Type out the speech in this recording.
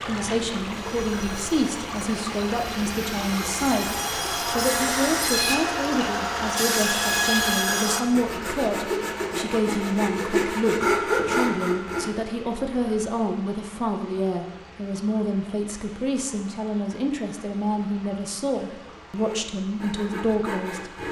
Conversation accordingly ceased as he strolled up to Mr. Challoner's side, so that his words were quite audible as he addressed that gentleman with a somewhat curt. She gave him one quick look, trembling, so that he offered her his arm with a fatherly air. There was more than fate's caprice in Challoner's interest in a man he never saw. He watched him until the door closed.